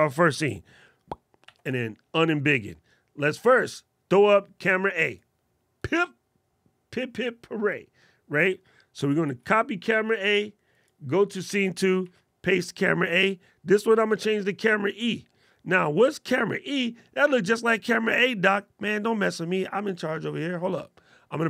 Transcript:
our first scene. And then unembiggen. Let's first throw up camera A. Pip, pip, pip, hooray. Right? So we're going to copy camera A, go to scene 2, paste camera A. This one I'm going to change to camera E. Now, what's camera E? That looks just like camera A, Doc. Man, don't mess with me. I'm in charge over here. Hold up. I'm going